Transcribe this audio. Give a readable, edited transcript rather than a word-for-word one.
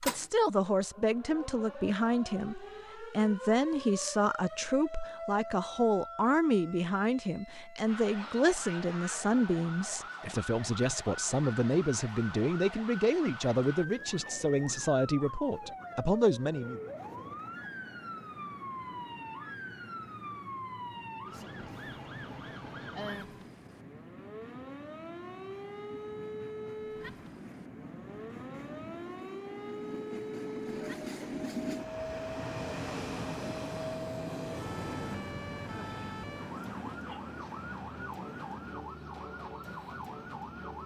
But still the horse begged him to look behind him. And then he saw a troop like a whole army behind him, and they glistened in the sunbeams. If the film suggests what some of the neighbours have been doing, they can regale each other with the richest sewing society report. Upon those many...